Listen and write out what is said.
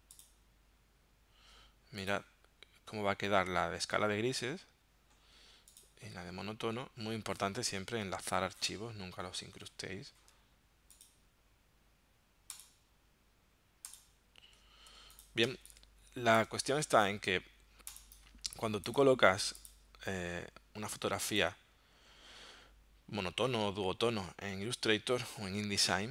Mirad cómo va a quedar la de escala de grises y la de monótono. Muy importante siempre enlazar archivos, nunca los incrustéis. Bien, la cuestión está en que cuando tú colocas una fotografía monotono o duotono en Illustrator o en InDesign,